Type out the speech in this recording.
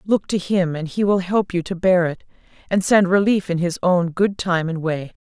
Look to him, and he will help you to bear it, and send relief in his own good time and way.